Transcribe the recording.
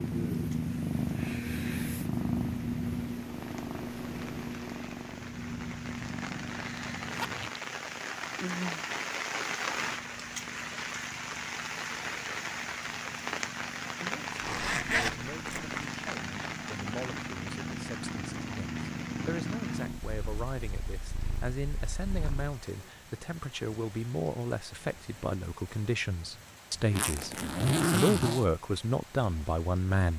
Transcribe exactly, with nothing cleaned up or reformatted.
There is no exact way of arriving at this, as in ascending a mountain, the temperature will be more or less affected by local conditions, stages, and all the work was not done by one man.